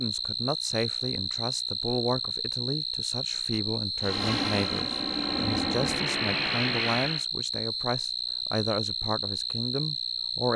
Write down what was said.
Britons could not safely entrust the bulwark of Italy to such feeble and turbulent neighbours, and his justice might claim the lands which they oppressed either as a part of his kingdom or